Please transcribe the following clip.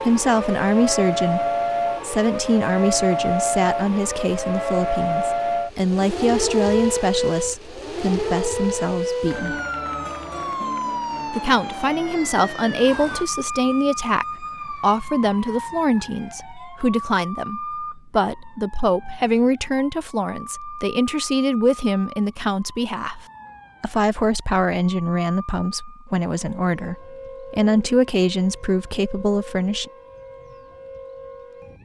Himself an army surgeon, 17 army surgeons sat on his case in the Philippines, and like the Australian specialists, confessed themselves beaten. The Count, finding himself unable to sustain the attack, offered them to the Florentines, who declined them. But the Pope, having returned to Florence, they interceded with him in the Count's behalf. A 5-horsepower engine ran the pumps when it was in order, and on 2 occasions proved capable of furnishing